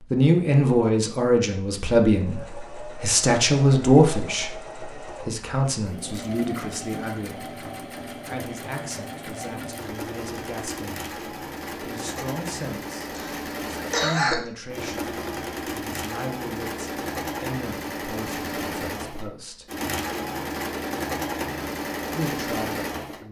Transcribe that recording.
The new envoy's origin was plebeian. His stature was dwarfish. His countenance was ludicrously ugly. And his accent was that of a native Gascon. His strong sense, his keen penetration, his lively wit, eminent quality for his post.